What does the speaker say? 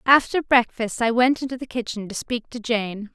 After breakfast, I went into the kitchen to speak to Jane.